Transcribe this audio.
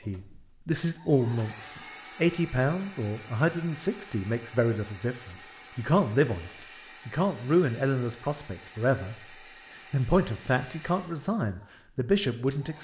This is all nonsense. £80 or 160 makes very little difference. You can't live on it. You can't ruin Eleanor's prospects forever. In point of fact, you can't resign. The bishop wouldn't accept